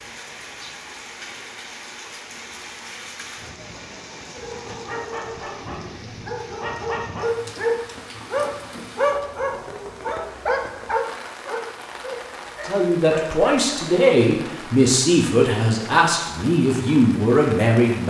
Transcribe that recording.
Tell you that twice today, Miss Seafoot has asked me if you were a married man.